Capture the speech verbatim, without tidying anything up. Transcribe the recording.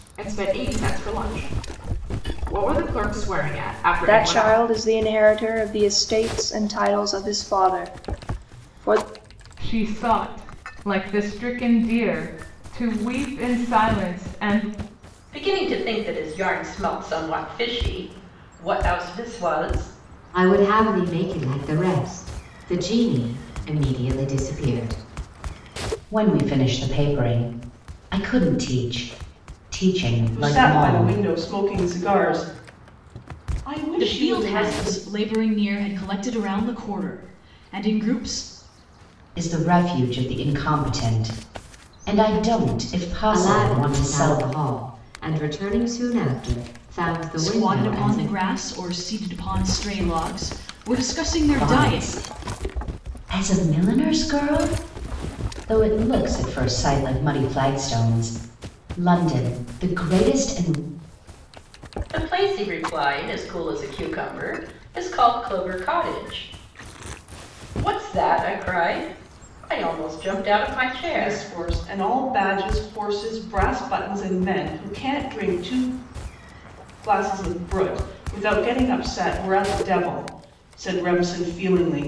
and spent eighty cents for lunch. What were the clerks swearing at after that child out? Is the inheritor of the estates and titles of his father. For she sought, like the stricken deer, to weep in silence and... Beginning to think that his yarn smelt somewhat fishy, what else this was? I would have thee make it like the rest. The genie immediately disappeared. When we finished the papering, I couldn't teach. Teaching like sat by the window smoking cigars. I wish the field hands laboring near had collected around the quarter, and in groups is the refuge of the incompetent. And I don't, if possible, want to sell the hall. And returning soon after, found the squatted window upon the grass or seated upon stray logs, were discussing their diet. As a milliner's girl? Though it looks at first sight like muddy flagstones. London, the greatest and... The place, he replied, as cool as a cucumber, is called Clover Cottage. What's that? I cried. I almost jumped out of my chair. Police force and all badges, horses, brass buttons, and men who can't drink two glasses of brut without getting upset were at the devil, said Remsen feelingly.